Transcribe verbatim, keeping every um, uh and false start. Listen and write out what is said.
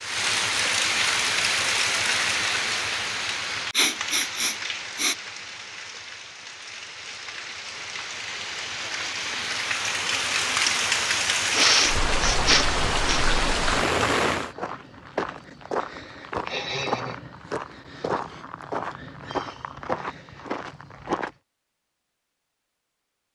(no speech)